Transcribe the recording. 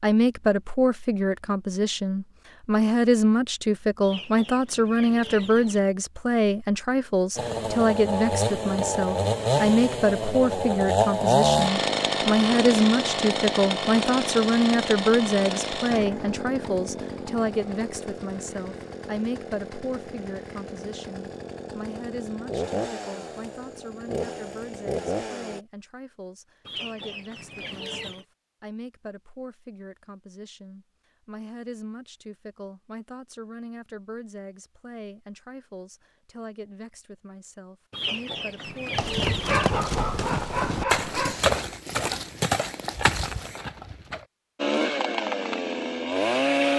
I make but a poor figure at composition. My head is much too fickle. My thoughts are running after birds' eggs, play, and trifles, till I get vexed with myself. I make but a poor figure at composition. My head is much too fickle. My thoughts are running after birds' eggs, play, and trifles, till I get vexed with myself. I make but a poor figure at composition. My head is much too fickle. My thoughts are running after birds' eggs, play, and trifles, till I get vexed with myself. I make but a poor figure at composition. My head is much too fickle. My thoughts are running after birds' eggs, play, and trifles, till I get vexed with myself. I make but a poor figure.